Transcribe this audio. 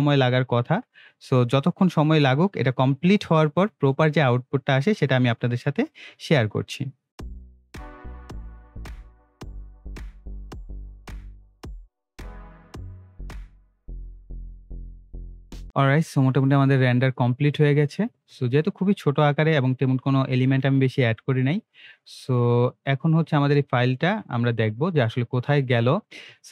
সময় লাগার কথা। সো যতক্ষণ সময় লাগুক এটা কমপ্লিট হওয়ার পর প্রপার যে আউটপুটটা আসে সেটা আমি আপনাদের সাথে শেয়ার করছি। অলরাইট, সো মোটামুটি আমাদের রেন্ডার কমপ্লিট হয়ে গেছে। সো যেহেতু খুবই ছোট আকারে এবং তেমন কোনো এলিমেন্ট আমি বেশি অ্যাড করি নাই, সো এখন হচ্ছে আমাদের এই ফাইলটা আমরা দেখব যে আসলে কোথায় গেল।